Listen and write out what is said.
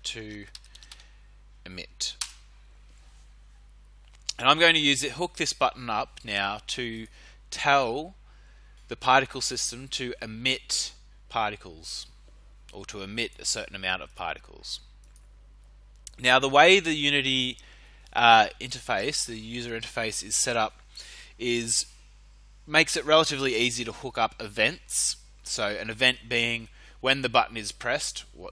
to emit. And I'm going to use it, hook this button up now to tell the particle system to emit particles, or to emit a certain amount of particles. Now the way the Unity interface, the user interface is set up, makes it relatively easy to hook up events. So an event being when the button is pressed,